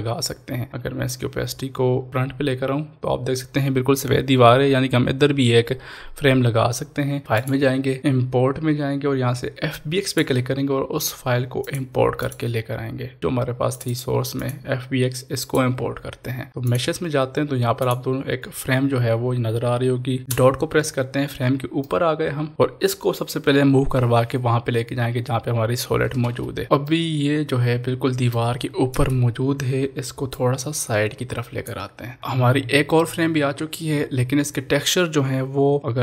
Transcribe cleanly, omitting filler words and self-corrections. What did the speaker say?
लगा सकते हैं। अगर मैं इसकी ओपेसिटी को फ्रंट पे लेकर आऊँ तो आप देख सकते हैं बिल्कुल सफ़ेद दीवार है, यानी कि हम इधर भी एक फ्रेम लगा सकते हैं। फाइल में जाएंगे, इंपोर्ट में जाएंगे और यहाँ से FBX पे क्लिक करेंगे और उस फाइल को इंपोर्ट करके लेकर आएंगे जो हमारे पास थी सोर्स में FBX। इसको इंपोर्ट करते हैं तो मैशेस में जाते हैं तो यहाँ पर आप दोनों एक फ्रेम जो है वो नजर आ रही होगी। डॉट को प्रेस करते हैं, फ्रेम के ऊपर आ गए हम और इसको सबसे पहले मूव करवा के वहां पे लेके जाएंगे जहाँ पे हमारी सॉलिड मौजूद है। अभी ये जो है बिल्कुल दीवार के ऊपर मौजूद है, इसको थोड़ा सा साइड की तरफ लेकर आते हैं। हमारी एक और फ्रेम भी आ चुकी है लेकिन इसके टेक्सचर जो है वो अगर